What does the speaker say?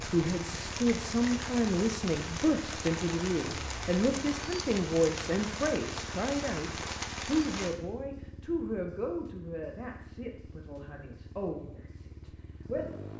who had stood some time listening, burst into the room, and with his hunting voice and phrase cried out, "To her, boy, to her, go to her, that's it, little Honeys, oh, that's it. Well,